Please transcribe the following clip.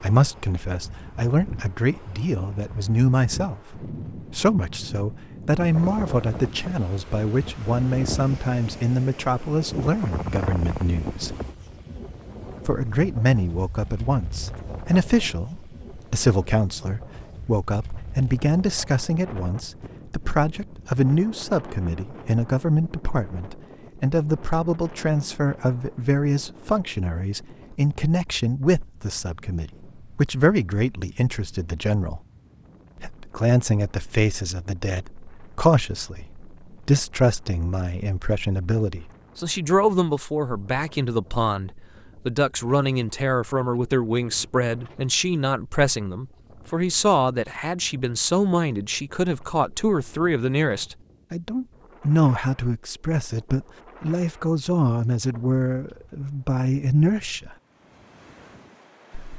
I must confess, I learnt a great deal that was new myself, so much so that I marveled at the channels by which one may sometimes in the metropolis learn government news. For a great many woke up at once. An official, a civil councillor, woke up and began discussing at once the project of a new subcommittee in a government department and of the probable transfer of various functionaries in connection with the subcommittee, which very greatly interested the general. Glancing at the faces of the dead, cautiously, distrusting my impressionability. So she drove them before her back into the pond, the ducks running in terror from her with their wings spread, and she not pressing them, for he saw that had she been so minded she could have caught 2 or 3 of the nearest. I don't know how to express it, but life goes on, as it were, by inertia.